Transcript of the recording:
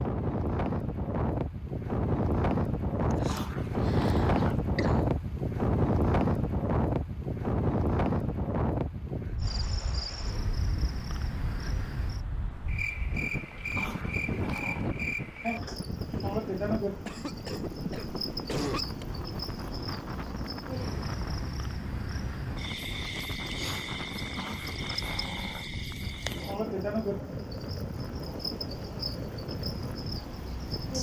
(no speech)